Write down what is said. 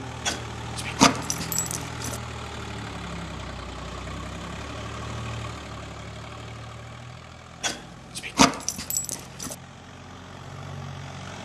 (no speech)